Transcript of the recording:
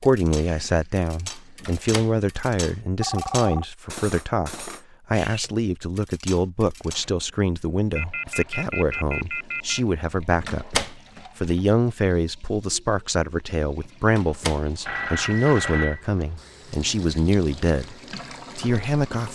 Accordingly, I sat down, and feeling rather tired and disinclined for further talk, I asked leave to look at the old book which still screened the window. If the cat were at home, she would have her back up, for the young fairies pull the sparks out of her tail with bramble thorns, and she knows when they are coming, and she was nearly dead. "To your hammock off